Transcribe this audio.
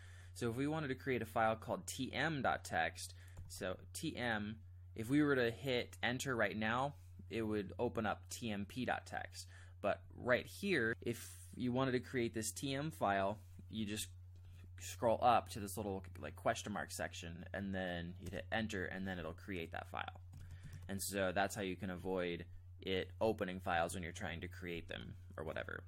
So if we wanted to create a file called tm.txt, so tm, if we were to hit enter right now, it would open up tmp.txt. But right here, if you wanted to create this tm file, you just scroll up to this little like question mark section, and then you hit enter, and then it'll create that file. And so that's how you can avoid it opening files when you're trying to create them or whatever.